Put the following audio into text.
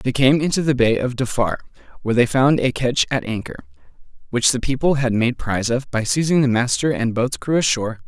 They came into the bay of Dhofar, where they found a ketch at anchor, which the people had made prize of by seizing the master and boat's crew ashore